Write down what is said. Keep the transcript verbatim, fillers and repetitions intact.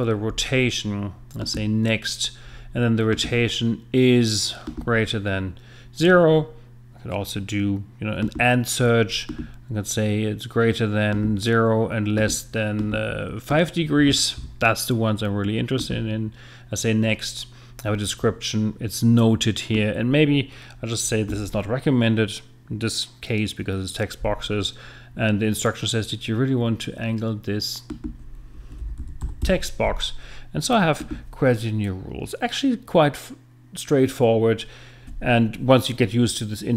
for the rotation, let's say next, and then the rotation is greater than zero. I could also do, you know, an AND search. I could say it's greater than zero and less than uh, five degrees. That's the ones I'm really interested in. I say next, I have a description, it's noted here, and maybe I'll just say this is not recommended in this case because it's text boxes, and the instruction says, did you really want to angle this text box? And so I have created new rules. Actually quite straightforward, and once you get used to this